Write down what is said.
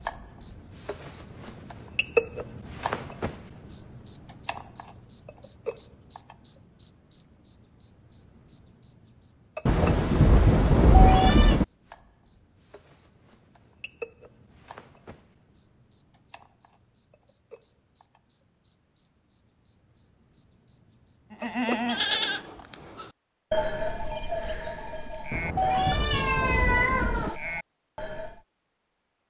(no speech)